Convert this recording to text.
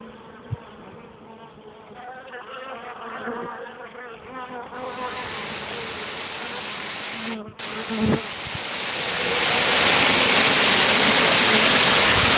(no speech)